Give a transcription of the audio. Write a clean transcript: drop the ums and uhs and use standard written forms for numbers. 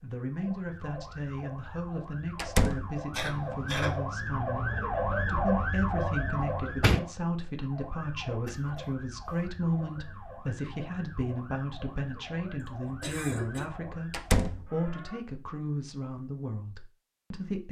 The remainder of that day and the whole of the next were a busy time for Melville's family, to whom everything connected with Ed's outfit and departure was matter of as great moment as if he had been about to penetrate into the interior of Africa or to take a cruise round the world. To the